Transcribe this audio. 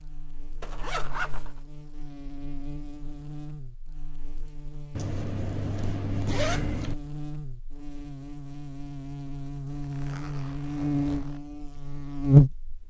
(no speech)